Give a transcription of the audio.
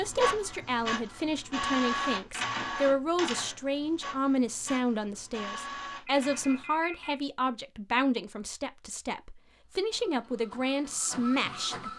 Just as Mr. Allen had finished returning thanks, there arose a strange, ominous sound on the stairs, as of some hard, heavy object bounding from step to step, finishing up with a grand smash at